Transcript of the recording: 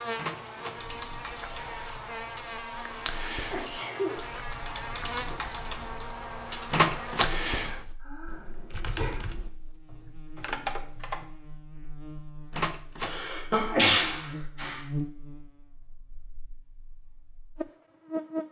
(no speech)